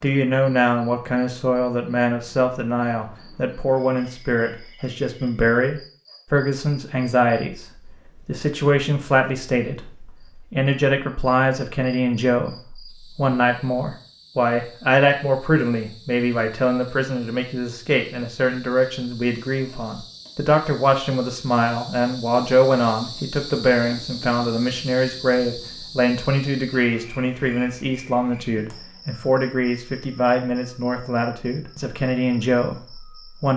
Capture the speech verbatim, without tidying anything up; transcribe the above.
Do you know now in what kind of soil that man of self-denial, that poor one in spirit, has just been buried? Ferguson's anxieties. The situation flatly stated. Energetic replies of Kennedy and Joe. One night more. Why, I'd act more prudently, maybe by telling the prisoner to make his escape in a certain direction we had agreed upon. The doctor watched him with a smile, and, while Joe went on, he took the bearings and found that the missionary's grave lay in twenty-two degrees twenty-three minutes east longitude and four degrees fifty-five minutes north latitude of Kennedy and Joe.